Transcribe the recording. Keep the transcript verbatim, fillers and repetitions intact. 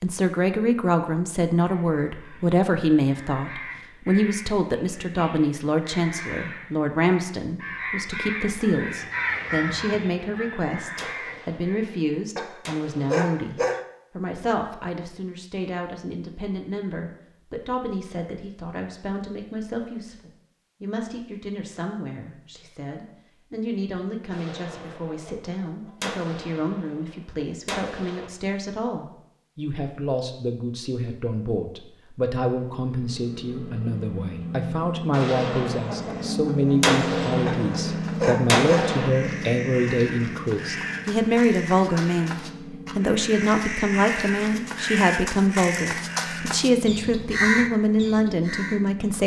and Sir Gregory Grogram said not a word, whatever he may have thought, when he was told that Mister Daubeny's Lord Chancellor, Lord Ramsden, was to keep the seals. Then she had made her request, had been refused, and was now moody. For myself, I'd have sooner stayed out as an independent member, but Daubeny said that he thought I was bound to make myself useful. You must eat your dinner somewhere, she said, and you need only come in just before we sit down, and go into your own room, if you please, without coming upstairs at all. You have lost the goods you had on board, but I will compensate you another way. I found my wife possessed so many good qualities that my love to her every day increased. He had married a vulgar man, and though she had not become like the man, she had become vulgar. But she is in truth the only woman in London to whom I can say